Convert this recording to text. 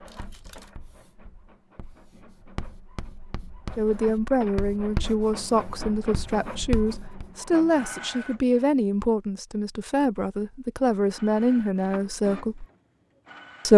Though with the umbrella ring when she wore socks and little strapped shoes, still less that she could be of any importance to Mr. Fairbrother, the cleverest man in her narrow circle. So